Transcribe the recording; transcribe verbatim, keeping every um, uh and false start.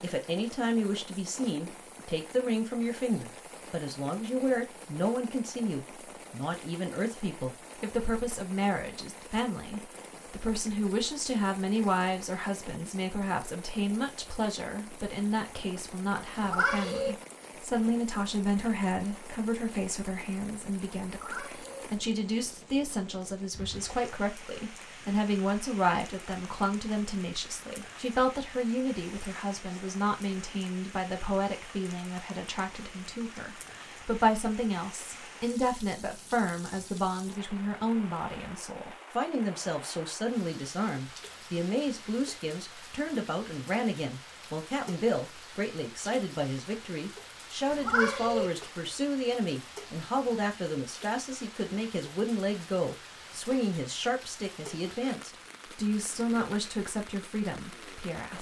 If at any time you wish to be seen, take the ring from your finger. But as long as you wear it, no one can see you, not even Earth people. If the purpose of marriage is the family, the person who wishes to have many wives or husbands may perhaps obtain much pleasure, but in that case will not have a family. Suddenly Natasha bent her head, covered her face with her hands, and began to cry. And she deduced the essentials of his wishes quite correctly, and having once arrived at them, clung to them tenaciously. She felt that her unity with her husband was not maintained by the poetic feeling that had attracted him to her, but by something else, indefinite but firm as the bond between her own body and soul. Finding themselves so suddenly disarmed, the amazed Blueskins turned about and ran again, while Captain Bill, greatly excited by his victory, shouted to his followers to pursue the enemy, and hobbled after them as fast as he could make his wooden leg go, swinging his sharp stick as he advanced. "Do you still not wish to accept your freedom?" Pierre asked.